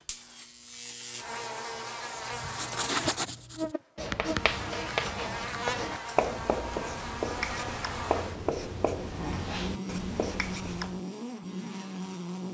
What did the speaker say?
(no speech)